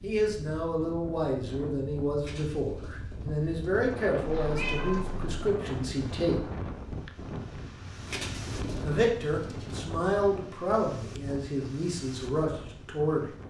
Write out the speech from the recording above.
He is now a little wiser than he was before, and is very careful as to whose prescriptions he takes. Victor smiled proudly as his nieces rushed toward him.